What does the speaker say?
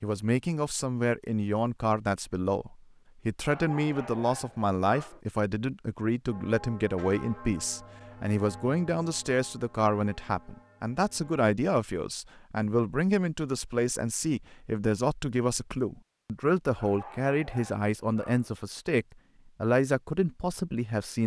He was making off somewhere in yon car that's below. He threatened me with the loss of my life if I didn't agree to let him get away in peace. And he was going down the stairs to the car when it happened. And that's a good idea of yours. And we'll bring him into this place and see if there's aught to give us a clue. Drilled the hole, carried his eyes on the ends of a stick. Eliza couldn't possibly have seen